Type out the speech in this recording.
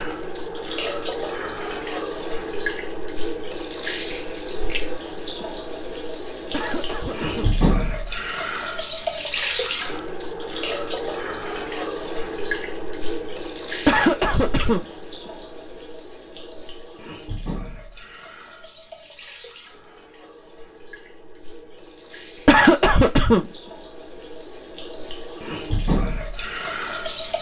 (no speech)